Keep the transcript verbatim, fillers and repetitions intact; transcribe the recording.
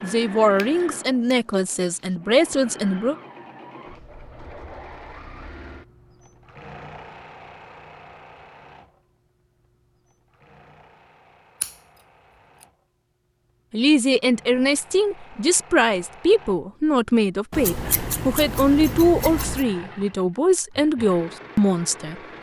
They wore rings and necklaces and bracelets and bro- Lizzie and Ernestine despised people not made of paper, who had only two or three little boys and girls. Monster.